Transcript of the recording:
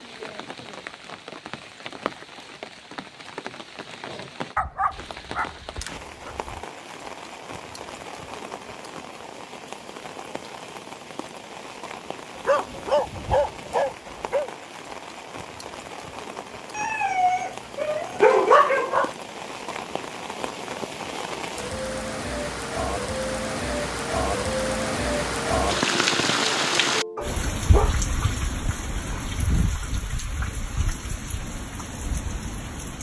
(no speech)